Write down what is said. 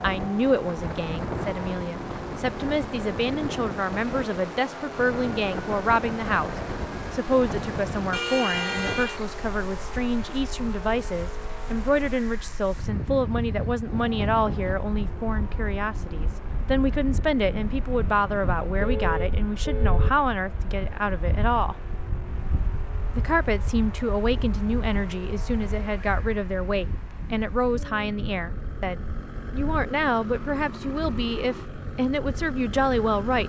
"I knew it was a gang," said Amelia. "Septimus, these abandoned children are members of a desperate burgling gang who are robbing the house. Suppose it took us somewhere foreign, and the purse was covered with strange Eastern devices, embroidered in rich silks, and full of money that wasn't money at all here, only foreign curiosities. Then we couldn't spend it, and people would bother about where we got it, and we shouldn't know how on earth to get it out of it at all." The carpet seemed to awaken to new energy as soon as it had got rid of their weight, and it rose high in the air. It said, "You aren't now, but perhaps you will be if—and it would serve you jolly well right